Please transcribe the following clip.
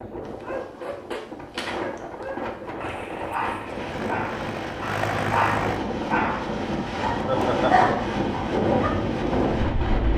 (no speech)